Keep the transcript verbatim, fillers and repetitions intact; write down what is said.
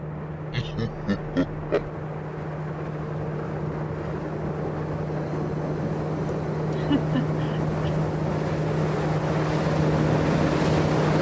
(no speech)